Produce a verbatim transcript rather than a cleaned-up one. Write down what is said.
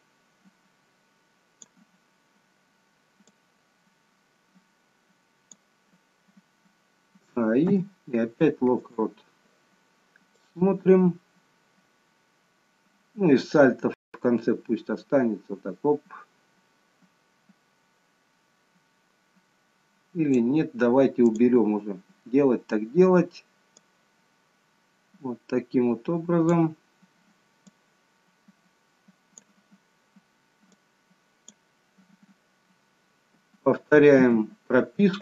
А, и, и опять локрот. Смотрим. Ну и сальто в конце пусть останется. Так, оп. Или нет, давайте уберем уже. Делать так делать. Вот таким вот образом. Повторяем прописку.